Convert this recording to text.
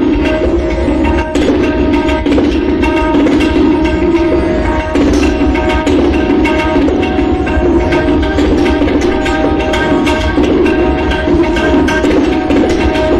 (no speech)